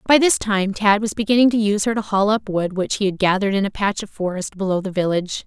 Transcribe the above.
By this time, Tad was beginning to use her to haul up wood which he had gathered in a patch of forest below the village.